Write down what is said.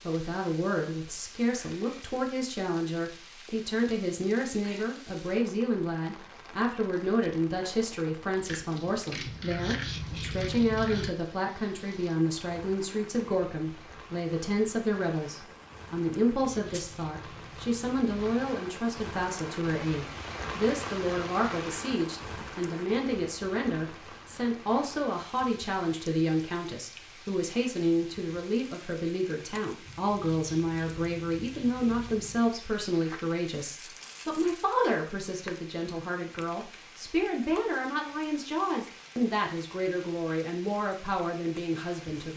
But without a word, with scarce a look toward his challenger, he turned to his nearest neighbor, a brave Zealand lad, afterward noted in Dutch history Francis van Borselen. There, stretching out into the flat country beyond the straggling streets of Gorkum, lay the tents of the rebels. On the impulse of this thought, she summoned a loyal and trusted vassal to her aid. This the Lord of Arkle besieged, and demanding its surrender, sent also a haughty challenge to the young countess, who was hastening to the relief of her beleaguered town. All girls admire bravery, even though not themselves personally courageous. "But my father," persisted the gentle-hearted girl, "spear and banner are not lion's jaws, and that is greater glory and more of power than being husband to